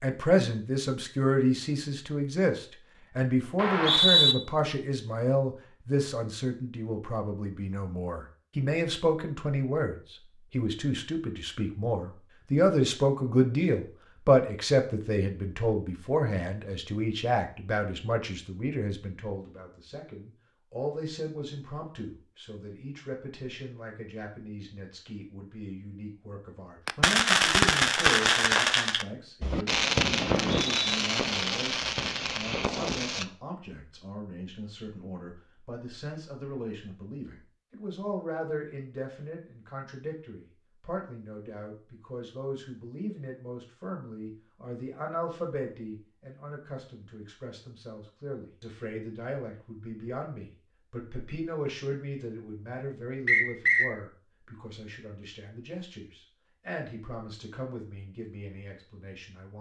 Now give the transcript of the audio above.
At present, this obscurity ceases to exist, and before the return of the Pasha Ismail, this uncertainty will probably be no more. He may have spoken 20 words. He was too stupid to speak more. The others spoke a good deal, but except that they had been told beforehand, as to each act, about as much as the reader has been told about the second, all they said was impromptu, so that each repetition, like a Japanese netsuke, would be a unique work of art. Complex, subjects and objects are arranged in a certain order by the sense of the relation of believing. It was all rather indefinite and contradictory, partly, no doubt, because those who believe in it most firmly are the analphabeti and unaccustomed to express themselves clearly. I was afraid the dialect would be beyond me, but Peppino assured me that it would matter very little if it were, because I should understand the gestures, and he promised to come with me and give me any explanation I wanted.